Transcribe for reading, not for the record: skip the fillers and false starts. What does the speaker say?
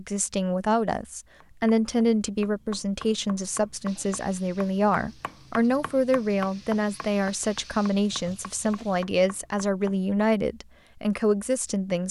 existing without us, and intended to be representations of substances as they really are no further real than as they are such combinations of simple ideas as are really united and coexist in things